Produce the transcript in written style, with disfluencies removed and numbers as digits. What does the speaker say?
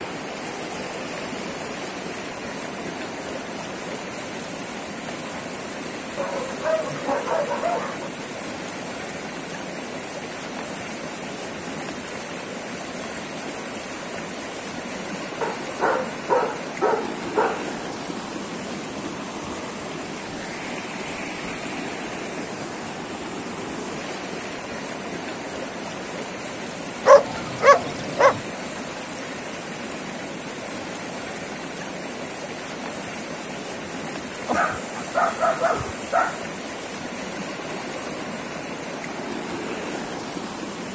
(no speech)